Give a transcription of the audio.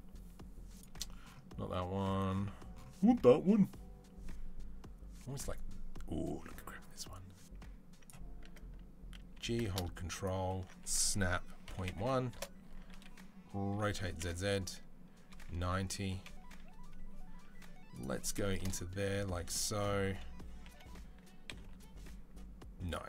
Not that one. Want that one. Almost like, ooh, look at grab this one. G, hold control, snap, 0.1, rotate ZZ, 90. Let's go into there like so. Nice.